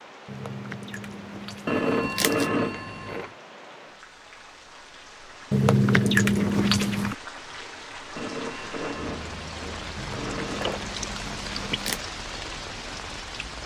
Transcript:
(no speech)